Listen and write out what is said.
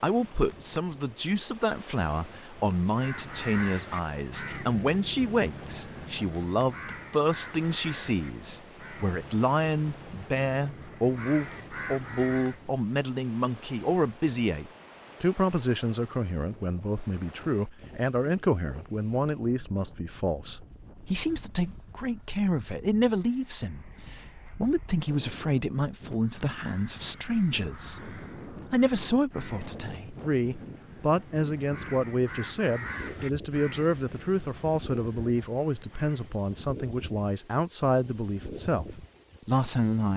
I will put some of the juice of that flower on my Titania's eyes, and when she wakes, she will love the first thing she sees, were it lion, bear, or wolf, or bull, or meddling monkey, or a busy ape. Two propositions are coherent when both may be true, and are incoherent when one at least must be false. He seems to take great care of it. It never leaves him. One would think he was afraid it might fall into the hands of strangers. I never saw it before today. 3. But, as against what we have just said, it is to be observed that the truth or falsehood of a belief always depends upon something which lies outside the belief itself. Larsen and I